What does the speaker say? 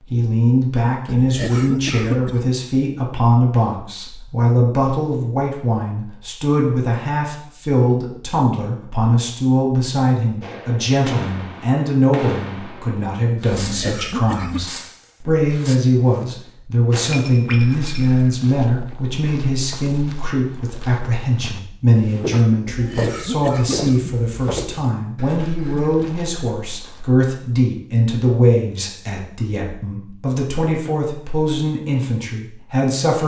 He leaned back in his wooden chair with his feet upon a box, while a bottle of white wine stood with a half-filled tumbler upon a stool beside him. A gentleman and a nobleman could not have done such crimes. Brave as he was, there was something in this man's manner which made his skin creep with apprehension. Many a German trooper saw the sea for the first time when he rode his horse girth deep into the waves at Dieppe. Of the 24th Posen Infantry had suffered